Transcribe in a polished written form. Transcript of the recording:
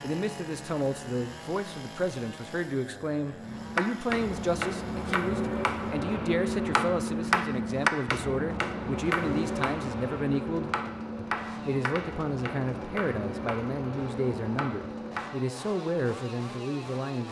In the midst of this tumult, the voice of the president was heard to exclaim, "Are you playing with justice, accused? And do you dare set your fellow citizens an example of disorder, which even in these times has never been equaled? It is looked upon as a kind of paradise by the men whose days are numbered. It is so rare for them to leave the lions